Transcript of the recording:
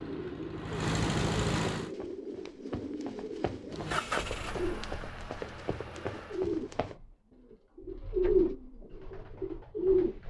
(no speech)